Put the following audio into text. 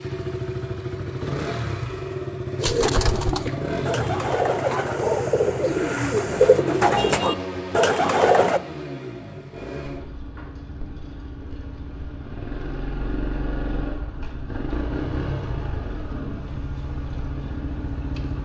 (no speech)